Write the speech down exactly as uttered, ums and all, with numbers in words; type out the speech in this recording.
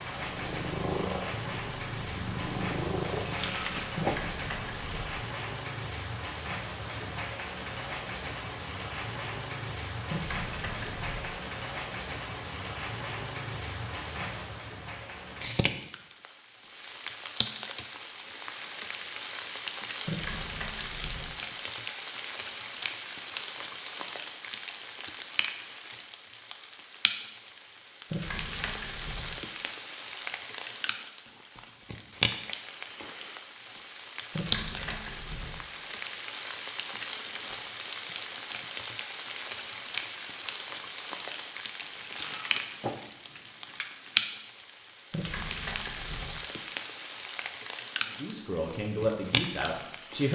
Goose Girl came to let the geese out. She